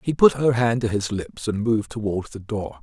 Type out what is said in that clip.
He put her hand to his lips and moved toward the door.